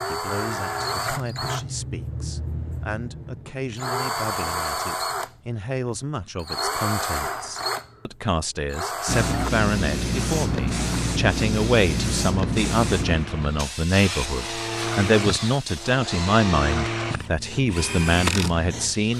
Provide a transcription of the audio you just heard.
He blows at the pipe as she speaks, and, occasionally bubbling at it, inhales much of its contents. Carstairs, 7th Baronet, before me, chatting away to some of the other gentlemen of the neighbourhood, and there was not a doubt in my mind that he was the man whom I had seen